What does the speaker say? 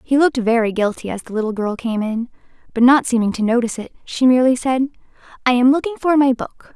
He looked very guilty as the little girl came in, but not seeming to notice it, she merely said, "I am looking for my book."